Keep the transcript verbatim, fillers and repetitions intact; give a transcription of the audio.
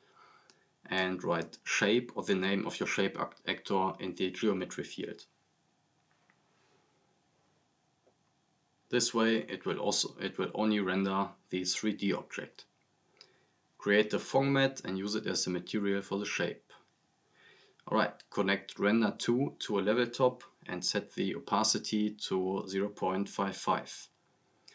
and write shape or the name of your shape actor in the geometry field. This way it will also it will only render the three D object. Create the format and use it as the material for the shape. Alright, connect render two to a level top and set the opacity to zero point five five.